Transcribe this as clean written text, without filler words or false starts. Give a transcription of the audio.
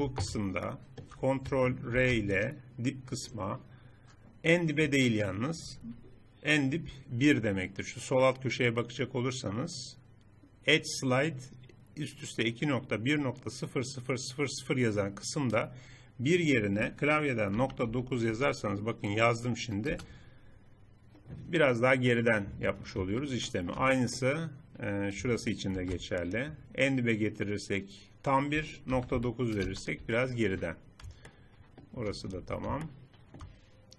bu kısımda Ctrl R ile dip kısma, en dibe değil yalnız, en dip 1 demektir. Şu sol alt köşeye bakacak olursanız Edge Slide üst üste 2.1.0000 yazan kısımda bir yerine klavyeden .9 yazarsanız, bakın yazdım şimdi, biraz daha geriden yapmış oluyoruz işlemi. Aynısı şurası için de geçerli. En dibe getirirsek tam 1.9 verirsek biraz geriden. Orası da tamam.